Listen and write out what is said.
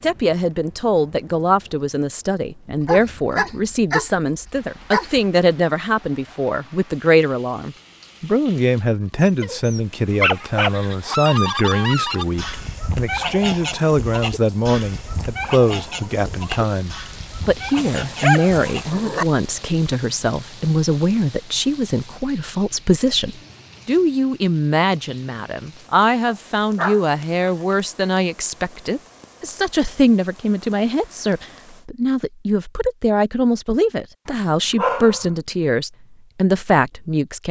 Tepia had been told that Golofta was in the study, and therefore received the summons thither, a thing that had never happened before, with the greater alarm. Burlingame had intended sending Kitty out of town on an assignment during Easter week. An exchange of telegrams that morning had closed the gap in time. But here, Mary all at once came to herself and was aware that she was in quite a false position. "Do you imagine, madam, I have found you a hair worse than I expected?" "Such a thing never came into my head, sir. But now that you have put it there, I could almost believe it." At the house she burst into tears, and the fact Mewks